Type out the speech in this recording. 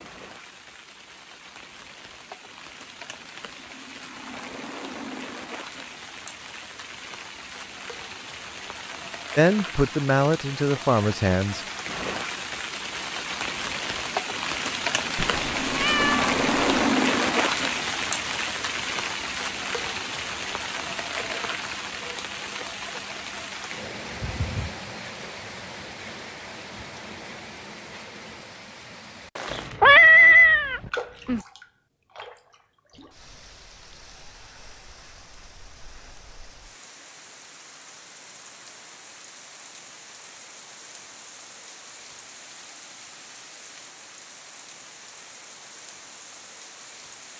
Then put the mallet into the farmer's hands.